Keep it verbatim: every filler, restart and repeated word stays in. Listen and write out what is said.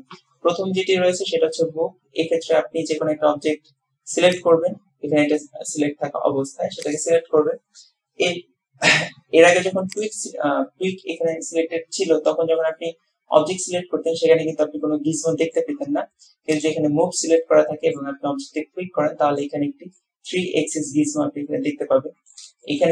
প্রথম যেটি রয়েছে সেটা হচ্ছে মুভ। এক্ষেত্রে আপনি যে কোনো একটা অবজেক্ট সিলেক্ট করবেন, এখানে এটা সিলেক্ট থাকা অবস্থায় সেটাকে সিলেক্ট করবেন। এর আগে যখন টুইক টুইক এখানে সিলেক্টেড ছিল তখন যখন আপনি অবজেক্ট সিলেক্ট করতেন সেখানে কিন্তু আপনি কোনো গিজমো দেখতে পেতেন না, কিন্তু এখানে মুভ সিলেক্ট করা থাকে এবং আপনি অবজেক্টে ক্লিক করেন তাহলে এখানে একটি থ্রি এক্সিস গিজমো আপনি এখানে দেখতে পাবেন। এখানে